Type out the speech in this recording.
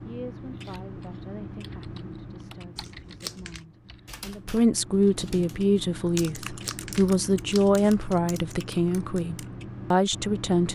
Years went by without anything happening to disturb his peace of mind, and the prince grew to be a beautiful youth, who was the joy and pride of the king and queen. Obliged to return to